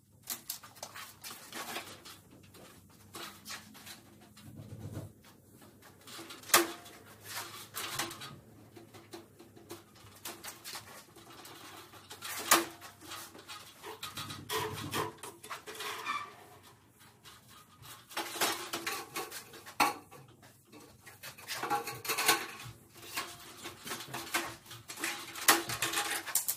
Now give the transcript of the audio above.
(no speech)